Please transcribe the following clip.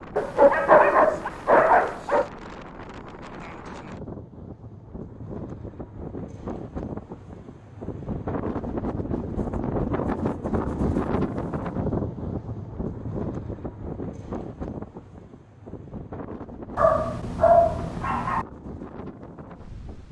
(no speech)